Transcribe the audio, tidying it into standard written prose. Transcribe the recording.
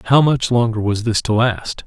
How much longer was this to last?